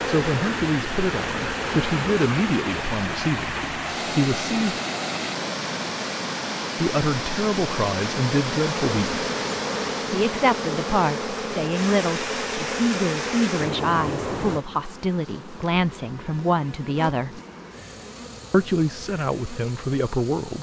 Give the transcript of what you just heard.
So when Hercules put it on, which he did immediately upon receiving, he was seized. He uttered terrible cries and did dreadful weeping. He accepted the part, saying little, his eager, feverish eyes full of hostility, glancing from one to the other. Hercules set out with him for the upper world.